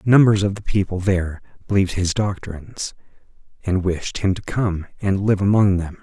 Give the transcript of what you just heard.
Numbers of the people there believed his doctrines, and wished him to come and live among them.